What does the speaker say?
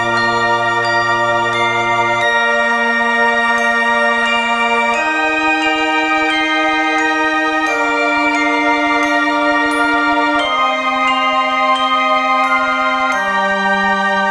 (no speech)